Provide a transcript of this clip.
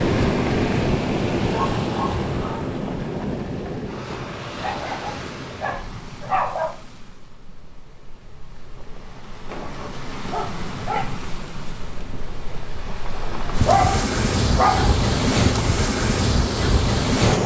(no speech)